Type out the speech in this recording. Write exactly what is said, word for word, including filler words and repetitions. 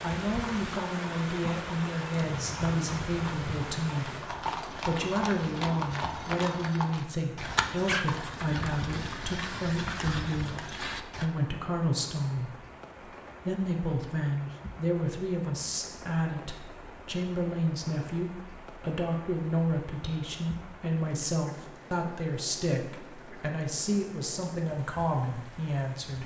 I know you form an idea in your heads that is unfavorable to me, but you are very wrong, whatever you may think. Elspeth, I gather, took fright from you and went to Cardlestone. Then they both vanished. There were three of us at it: Chamberlain's nephew, a doctor of no reputation, and myself. That there stick, and I see it was something uncommon, he answered.